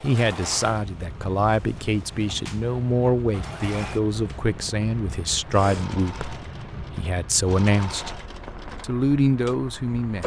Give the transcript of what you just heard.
He had decided that Calliope Catesby should no more wake the echoes of quicksand with his strident whoop. He had so announced, saluting those whom he met.